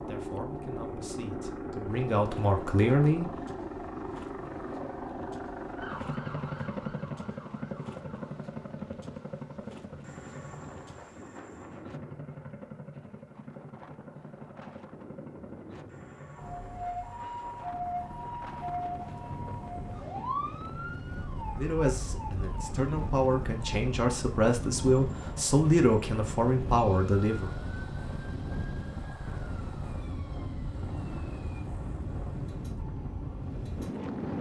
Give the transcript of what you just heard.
Therefore, we can now proceed to bring out more clearly little as an external power can change or suppress this will, so little can a foreign power deliver.